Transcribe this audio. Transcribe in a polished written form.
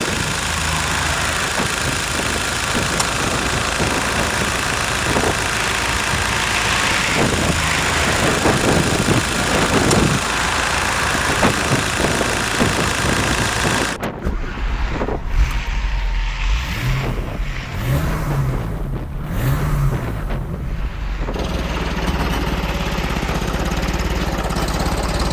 (no speech)